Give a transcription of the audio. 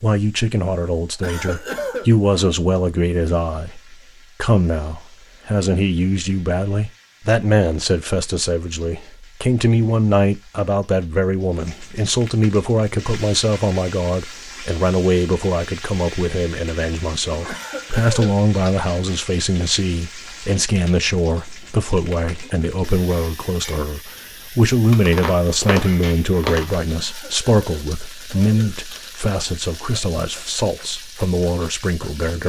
Why, you chicken-hearted old stranger, you was as well a great as I. Come now, hasn't he used you badly? That man, said Festus savagely, came to me one night about that very woman, insulted me before I could put myself on my guard, and ran away before I could come up with him and avenge myself. Passed along by the houses facing the sea, and scanned the shore, the footway, and the open road close to her, which, illuminated by the slanting moon to a great brightness, sparkled with minute facets of crystallized salts from the water sprinkled there